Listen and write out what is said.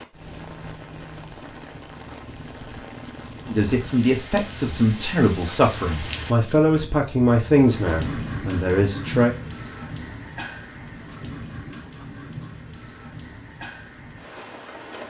As if from the effects of some terrible suffering. My fellow is packing my things now, and there is a trek.